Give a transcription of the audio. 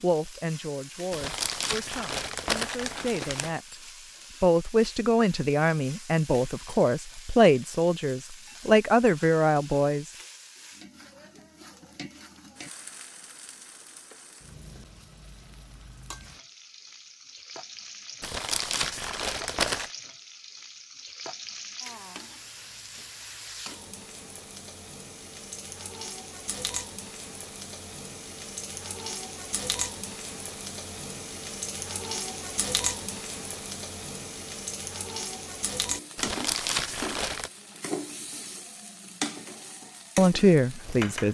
Wolfe and George Ward were sons on the first day they met. Both wished to go into the army, and both, of course, played soldiers, like other virile boys. Volunteer, please visit